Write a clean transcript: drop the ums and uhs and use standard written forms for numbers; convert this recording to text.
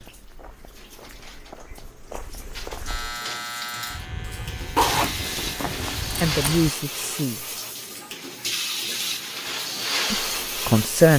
And the music ceased. Concerned